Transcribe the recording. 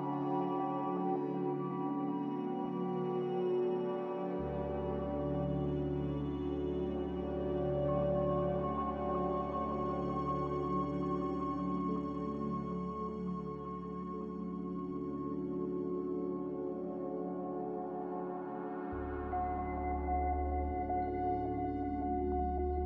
(no speech)